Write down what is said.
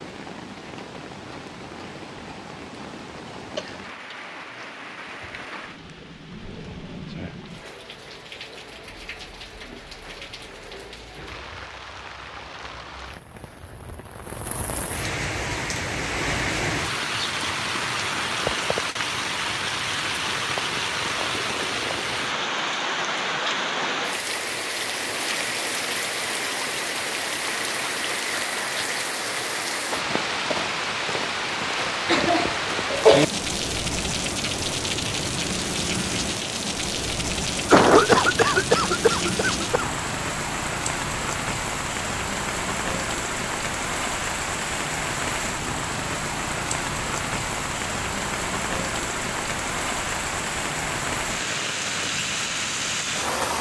(no speech)